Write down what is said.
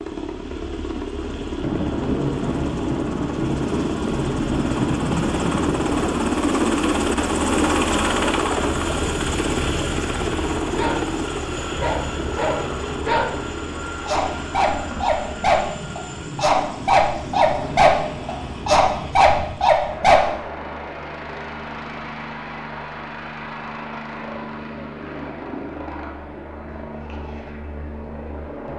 (no speech)